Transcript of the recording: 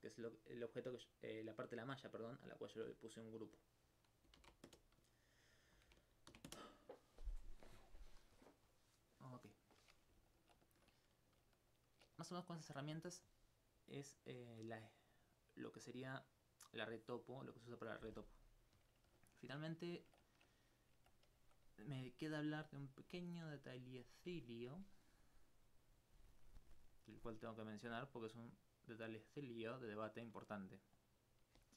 que es el objeto, la parte de la malla, perdón, a la cual yo le puse un grupo. Ok. Más o menos con esas herramientas es lo que sería la red topo, lo que se usa para la red topo. Finalmente me queda hablar de un pequeño detallecillo, el cual tengo que mencionar porque es un detallecillo de debate importante.